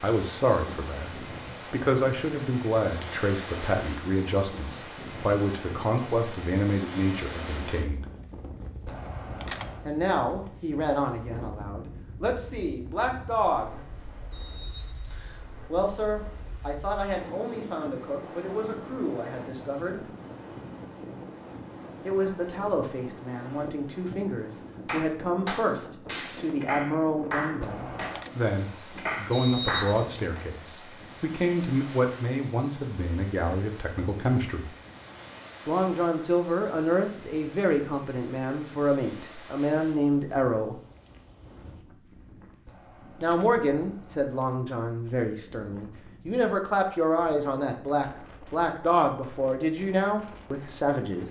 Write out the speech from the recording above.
I was sorry for that, because I should have been glad to trace the patent readjustments by which the conquest of animated nature had been attained. And now, he read on again aloud, let's see, black dog. Well, sir, I thought I had only found a cook, but it was a crew I had discovered. It was the tallow-faced man wanting 2 fingers, who had come first to the Admiral Benbow. Then, going up a broad staircase, we came to what may once have been a gallery of technical chemistry. Long John Silver unearthed a very competent man for a mate, a man named Arrow. Now, Morgan, said Long John very sternly, you never clapped your eyes on that black dog before, did you now? With savages,